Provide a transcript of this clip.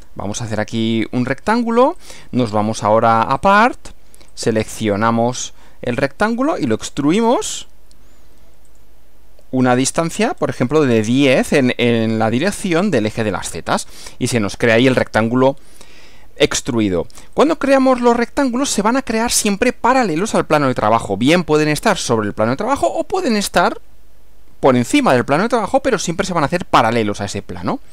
Vamos a hacer aquí un rectángulo, nos vamos ahora a Part, seleccionamos el rectángulo y lo extruimos una distancia, por ejemplo, de 10 en la dirección del eje de las zetas, y se nos crea ahí el rectángulo extruido. Cuando creamos los rectángulos se van a crear siempre paralelos al plano de trabajo. Bien pueden estar sobre el plano de trabajo o pueden estar por encima del plano de trabajo, pero siempre se van a hacer paralelos a ese plano.